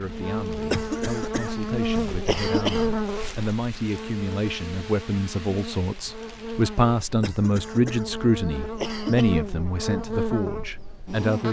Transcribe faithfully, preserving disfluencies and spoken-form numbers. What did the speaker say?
of the armory held consultation with the head armourer, and the mighty accumulation of weapons of all sorts was passed under the most rigid scrutiny. Many of them were sent to the forge, and others